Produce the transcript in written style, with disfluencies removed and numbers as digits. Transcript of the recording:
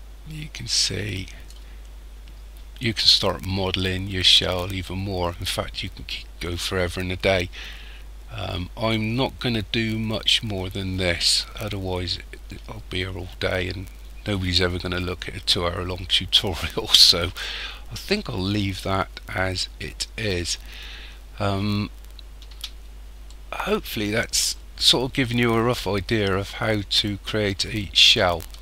You can see you can start modeling your shell even more. In fact, you can go forever and a day. I'm not going to do much more than this, otherwise I'll be here all day and nobody's ever going to look at a 2-hour-long tutorial, so I think I'll leave that as it is. Hopefully that's sort of given you a rough idea of how to create a shell.